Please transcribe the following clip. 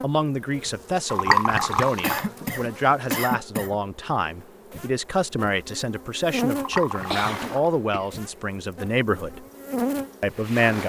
Among the Greeks of Thessaly and Macedonia, when a drought has lasted a long time, it is customary to send a procession of children round to all the wells and springs of the neighborhood. Type of man god.